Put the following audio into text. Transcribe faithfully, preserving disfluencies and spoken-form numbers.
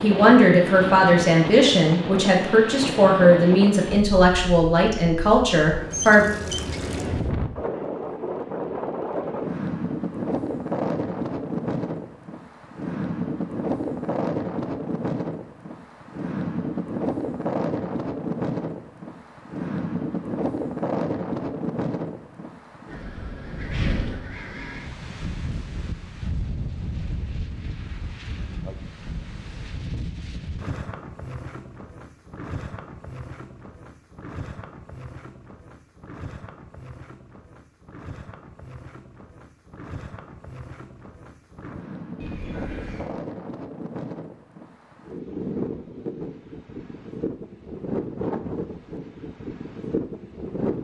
He wondered if her father's ambition, which had purchased for her the means of intellectual light and culture, far